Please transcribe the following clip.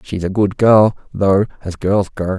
She's a good girl, though, as girls go.